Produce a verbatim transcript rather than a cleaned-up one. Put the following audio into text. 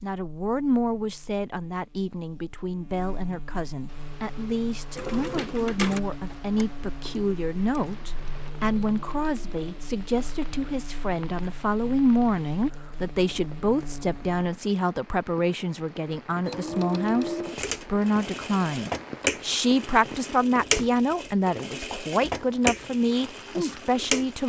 Not a word more was said on that evening between Belle and her cousin, at least not a word more of any peculiar note, and when Crosbie suggested to his friend on the following morning that they should both step down and see how the preparations were getting on at the Small House, Bernard declined. "She practised on that piano, and that it was quite good enough for me, especially to